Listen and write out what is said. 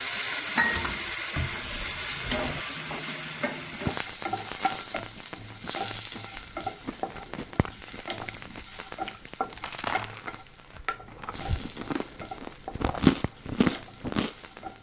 (no speech)